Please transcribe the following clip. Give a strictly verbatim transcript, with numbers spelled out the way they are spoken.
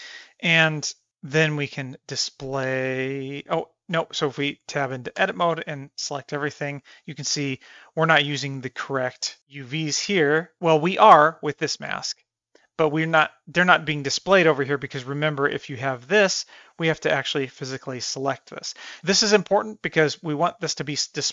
And then we can display, oh, no, so if we tab into edit mode and select everything, you can see we're not using the correct U Vs here. Well, we are with this mask, but we're not, they're not being displayed over here because remember, if you have this, we have to actually physically select this. This is important because we want this to be displayed